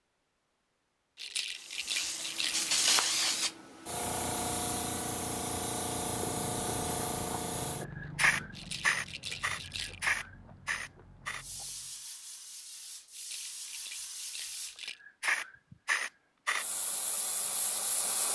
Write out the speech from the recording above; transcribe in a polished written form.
(no speech)